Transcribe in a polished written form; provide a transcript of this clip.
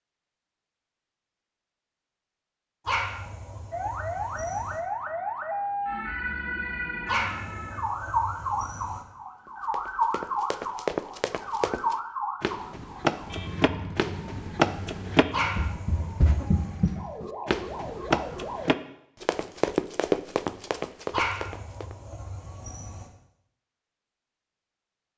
(no speech)